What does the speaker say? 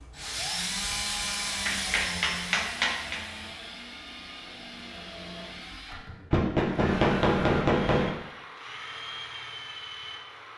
(no speech)